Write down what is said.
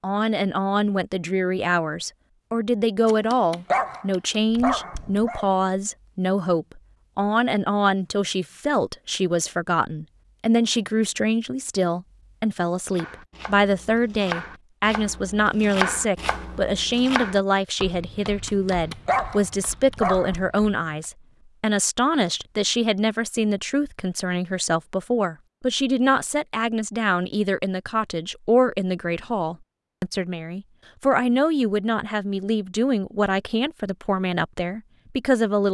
On and on went the dreary hours. Or did they go at all? No change, no pause, no hope. On and on till she felt she was forgotten. And then she grew strangely still and fell asleep. By the third day, Agnes was not merely sick, but ashamed of the life she had hitherto led, was despicable in her own eyes, and astonished that she had never seen the truth concerning herself before. But she did not set Agnes down either in the cottage or in the great hall, answered Mary, for I know you would not have me leave doing what I can for the poor man up there, because of a little